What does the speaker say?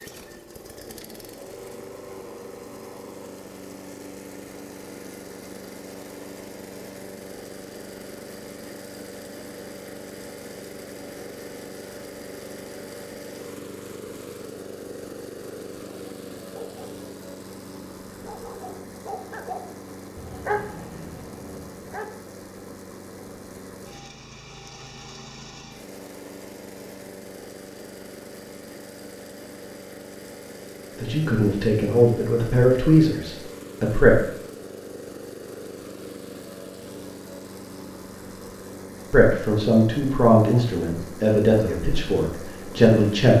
But you couldn't have taken hold of it with a pair of tweezers, a prick. Prick from some two-pronged instrument, evidently a pitchfork, gently checked